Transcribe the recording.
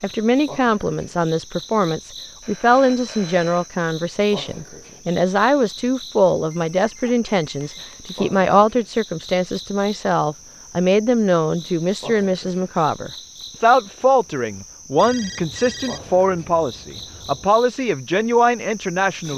After many compliments on this performance, we fell into some general conversation, and as I was too full of my desperate intentions to keep my altered circumstances to myself, I made them known to Mr. and Mrs. Micawber. Without faltering, 1. Consistent foreign policy, a policy of genuine international